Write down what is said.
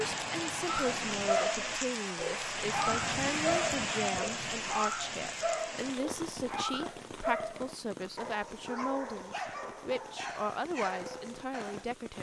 and simplest mode of obtaining this is by channeling the jam and arch hair, and this is the chief practical service of aperture moldings, which are otherwise entirely decorative.